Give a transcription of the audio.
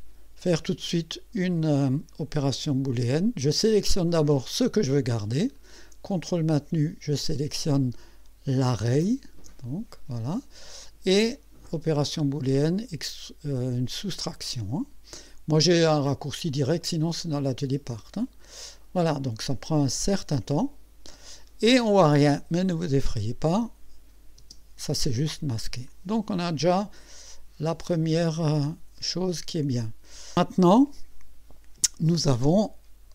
faire tout de suite une opération booléenne. Je sélectionne d'abord ce que je veux garder. CTRL maintenu, je sélectionne l'array. Donc voilà. Et opération booléenne, une soustraction. Moi j'ai un raccourci direct, sinon c'est dans l'atelier part. Voilà, donc ça prend un certain temps. Et on voit rien, mais ne vous effrayez pas. Ça c'est juste masqué. Donc on a déjà la première chose qui est bien. Maintenant, nous avons